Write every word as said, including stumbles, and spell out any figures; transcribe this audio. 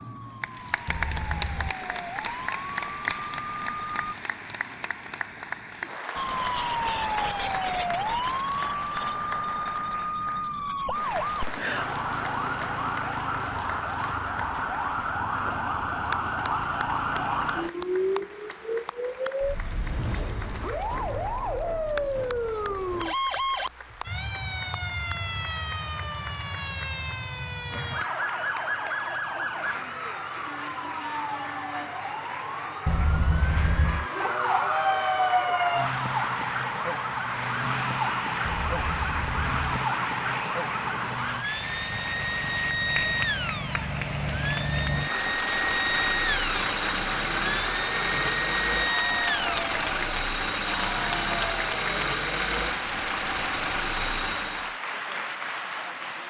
(no speech)